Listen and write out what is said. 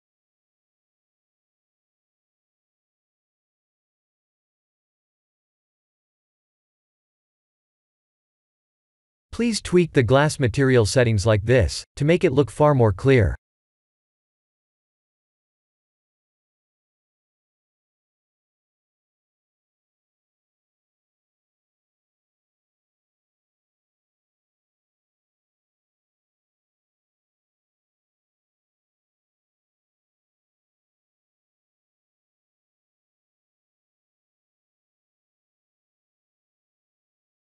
Please tweak the glass material settings like this, to make it look far more clear.